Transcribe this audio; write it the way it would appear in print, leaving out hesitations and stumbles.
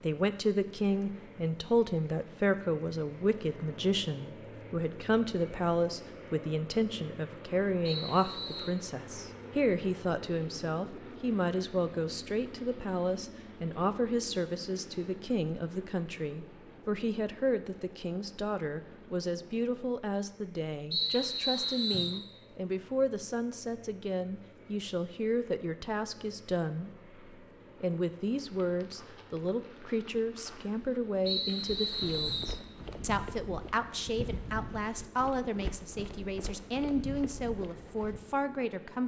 They went to the King and told him that Ferko was a wicked magician who had come to the palace with the intention of carrying off the Princess. Here he thought to himself he might as well go straight to the palace and offer his services to the King of the country, for he had heard that the King's daughter was as beautiful as the day. "Just trust in me, and before the sun sets again you shall hear that your task is done." And with these words the little creature scampered away into the fields. This outfit will outshave and outlast all other makes of safety razors, and in doing so will afford far greater comfort